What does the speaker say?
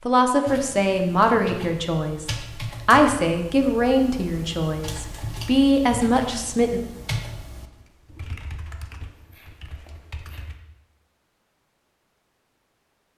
Philosophers say, moderate your joys. I say, give rein to your joys. Be as much smitten.